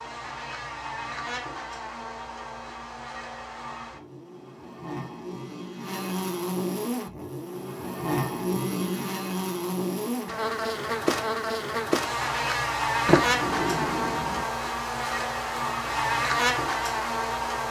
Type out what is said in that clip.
(no speech)